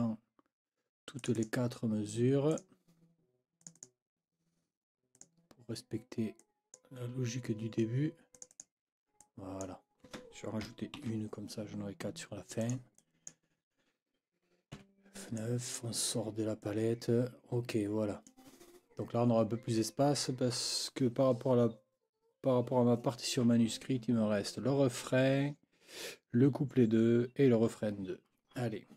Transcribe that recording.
dans toutes les 4 mesures pour respecter la logique du début. Voilà, je vais rajouter une comme ça, j'en aurai 4 sur la fin. F9, on sort de la palette. Ok, voilà. Donc là on aura un peu plus d'espace parce que par rapport à ma partition manuscrite, il me reste le refrain, le couplet 2 et le refrain 2. Allez,